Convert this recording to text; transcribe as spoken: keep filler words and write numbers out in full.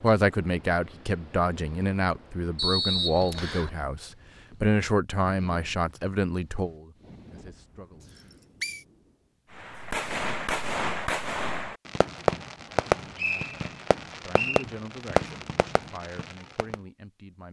Far as I could make out, he kept dodging in and out through the broken wall of the goat house. But in a short time, my shots evidently told as his struggle. But I knew the general direction of the fire and accordingly emptied my